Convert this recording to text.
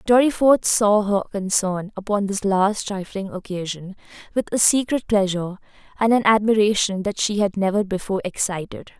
Doryforth saw her concern upon this last trifling occasion with a secret pleasure and an admiration that she had never before excited.